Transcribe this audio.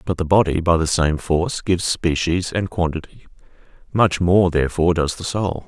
but the body by the same force gives species and quantity. Much more, therefore, does the soul.